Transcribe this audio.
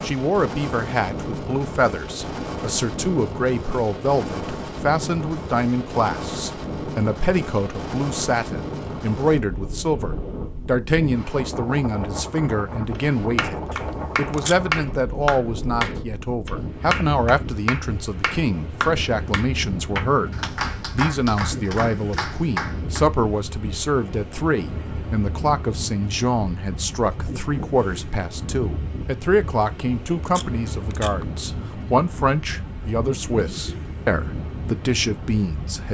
She wore a beaver hat with blue feathers, a surtout of gray pearl velvet fastened with diamond clasps, and a petticoat of blue satin embroidered with silver. D'Artagnan placed the ring on his finger and again waited. It was evident that all was not yet over. Half an hour after the entrance of the king, fresh acclamations were heard. These announced the arrival of the queen. Supper was to be served at 3, and the clock of St. Jean had struck 2:75. At 3 o'clock came 2 companies of the guards, one French, the other Swiss. There, the dish of beans had